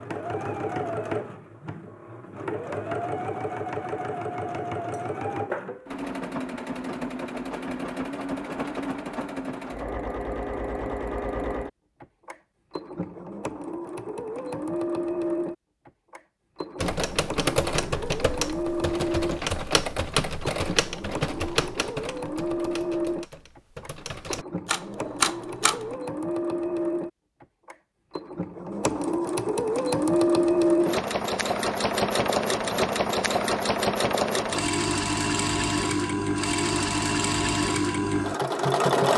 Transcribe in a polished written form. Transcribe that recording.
(no speech)